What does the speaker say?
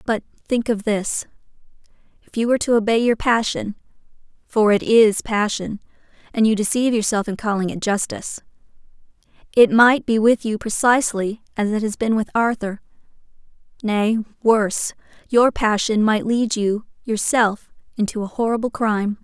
But think of this. If you were to obey your passion, for it is passion, and you deceive yourself in calling it justice, it might be with you precisely as it has been with Arthur. Nay, worse, your passion might lead you, yourself, into a horrible crime.